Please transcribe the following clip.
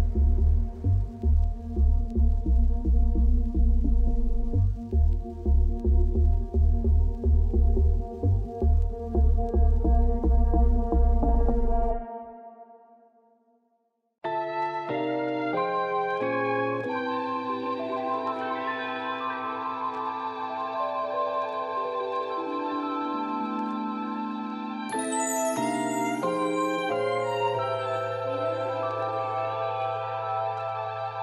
(no speech)